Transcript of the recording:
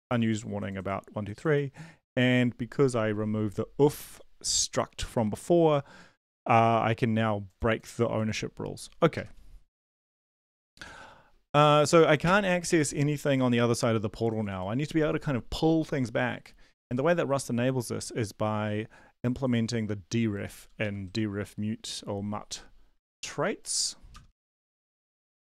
unused warning about 1, 2, 3. And because I removed the UF struct from before, I can now break the ownership rules. Okay. So I can't access anything on the other side of the portal now. I need to be able to kind of pull things back. And the way that Rust enables this is by implementing the deref and deref mute or mut traits.